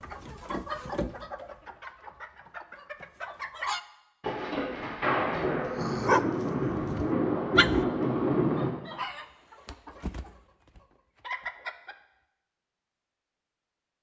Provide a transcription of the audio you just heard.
(no speech)